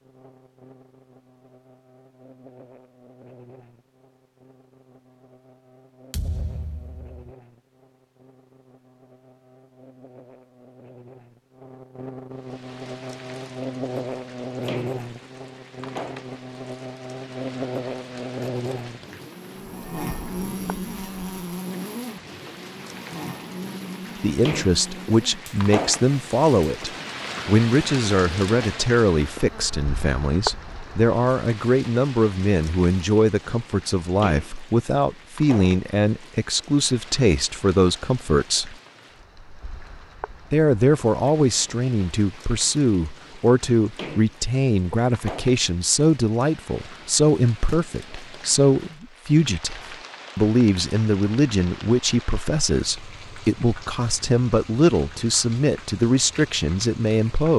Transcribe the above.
The interest which makes them follow it. When riches are hereditarily fixed in families, there are a great number of men who enjoy the comforts of life without feeling an exclusive taste for those comforts. They are therefore always straining to pursue or to retain gratification so delightful, so imperfect, so fugitive. Believes in the religion which he professes. It will cost him but little to submit to the restrictions it may impose.